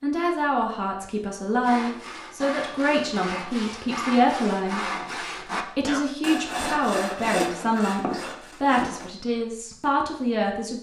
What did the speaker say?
And as our hearts keep us alive, so that great lump of heat keeps the earth alive. It is a huge power of buried sunlight. That is what it is. Part of the earth is